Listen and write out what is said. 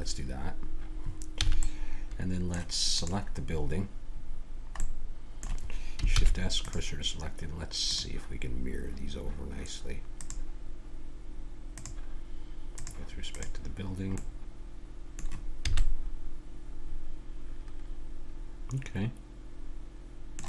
Let's do that. And then let's select the building. Shift S, cursor selected. Let's see if we can mirror these over nicely with respect to the building. Okay.